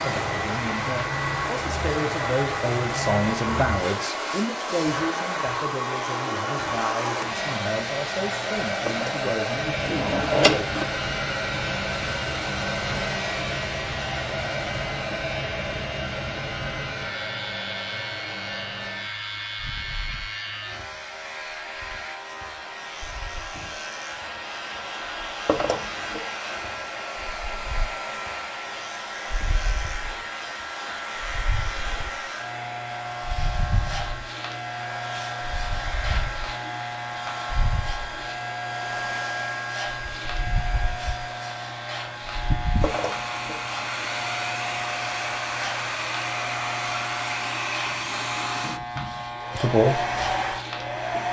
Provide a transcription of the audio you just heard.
was the spirit of those old songs and ballads, in which daisies and daffodilias and lovers' vows and smiles are so strangely interwoven with human folly. Support.